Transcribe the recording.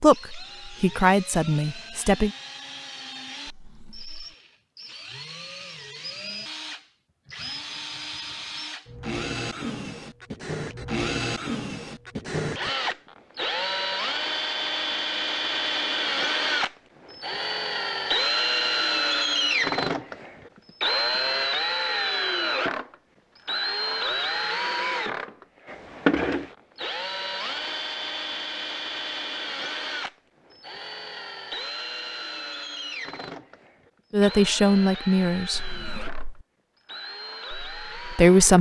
Look!" he cried suddenly, stepping. So that they shone like mirrors. There was some